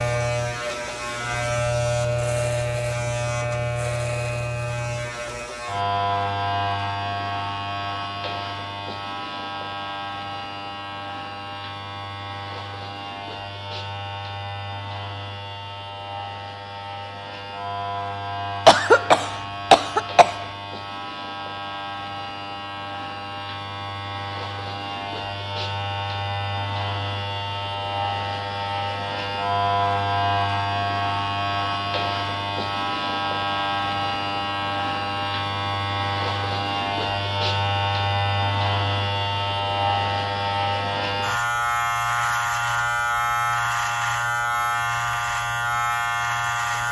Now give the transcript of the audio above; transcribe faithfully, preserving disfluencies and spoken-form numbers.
(no speech)